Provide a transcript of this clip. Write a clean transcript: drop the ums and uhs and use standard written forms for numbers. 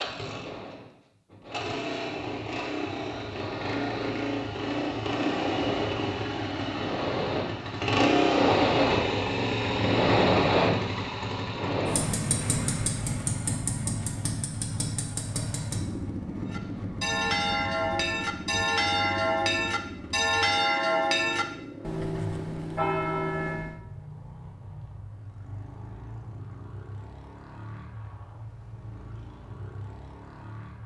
(no speech)